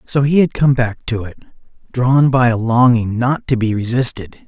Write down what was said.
So he had come back to it, drawn by a longing not to be resisted.